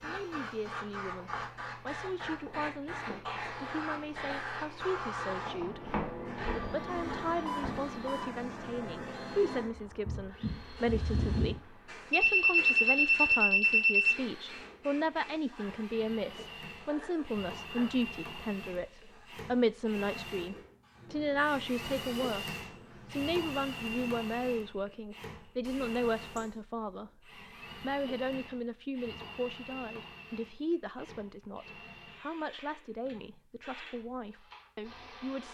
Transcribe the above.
My dear silly woman, my solitude requires a listener, to whom I may say, how sweet is solitude. But I am tired of the responsibility of entertaining you, said Mrs. Gibson, meditatively, yet unconscious of any satire in Cynthia's speech, for never anything can be amiss, when simpleness and duty tender it. A Midsummer Night's Dream. But in an hour she was taken worse. Some neighbour ran to the room where Mary was working. They did not know where to find her father. Mary had only come in a few minutes before she died, and if he, the husband, did not, how much less did Amy, the trustful wife? You would